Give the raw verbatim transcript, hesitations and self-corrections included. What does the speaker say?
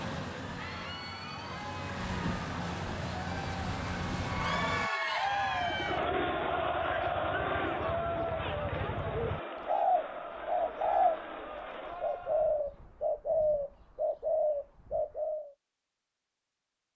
(no speech)